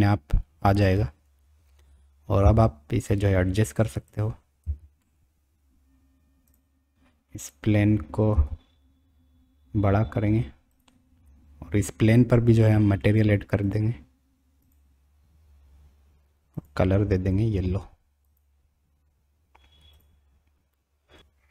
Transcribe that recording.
आप आ जाएगा। और अब आप इसे जो है एडजस्ट कर सकते हो। इस प्लेन को बड़ा करेंगे और इस प्लेन पर भी जो है हम मटेरियल ऐड कर देंगे, कलर दे देंगे येलो।